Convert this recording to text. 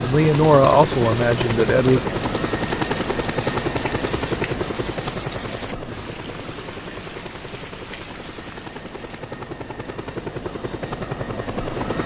Leonora also imagined that Edward